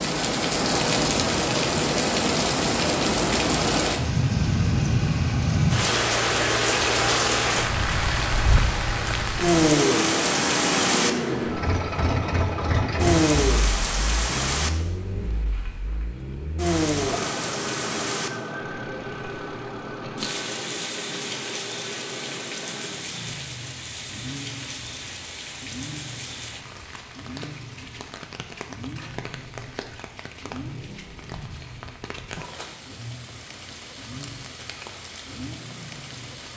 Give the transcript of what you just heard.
(no speech)